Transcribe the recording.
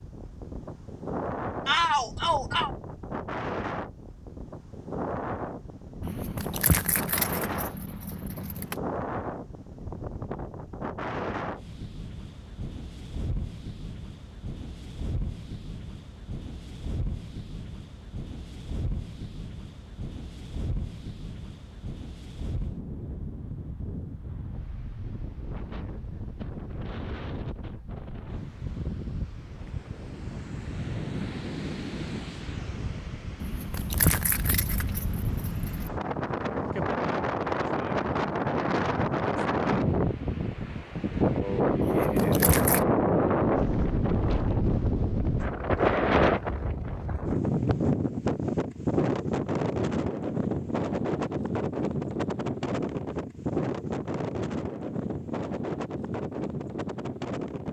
Ow! Ow! Ow!